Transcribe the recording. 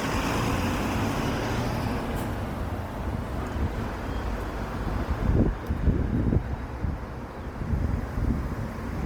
(no speech)